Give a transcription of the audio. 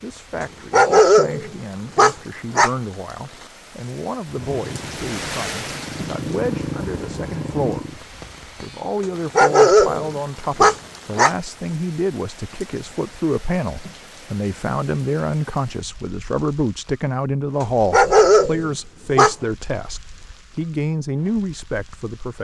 This factory was smashed in after she burned a while, and one of the boys, Steve's son, got wedged under the second floor, with all the other floors piled on top of it. The last thing he did was to kick his foot through a panel, and they found him there unconscious with his rubber boot sticking out into the hall. Players face their task. He gains a new respect for the profession.